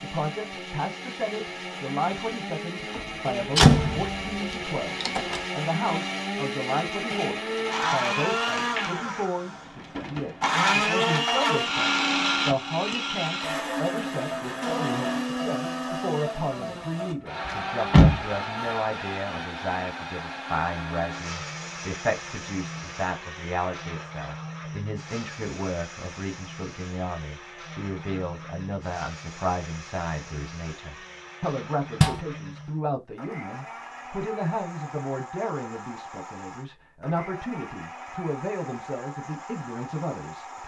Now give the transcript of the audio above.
The project passed the Senate July 22nd by a vote of 14-12, and the House on July 24th by a vote of 24-28. The hardest task ever set was before a parliamentary leader. The job who has no idea or desire to give a fine resin, the effect produced is that of reality itself. In his intricate work of reconstructing the army, he revealed another and surprising side to his nature. Telegraphic quotations throughout the Union put in the hands of the more daring of these speculators an opportunity to avail themselves of the ignorance of others.